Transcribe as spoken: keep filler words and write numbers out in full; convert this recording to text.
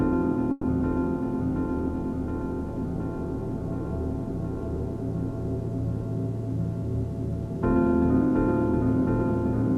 (no speech)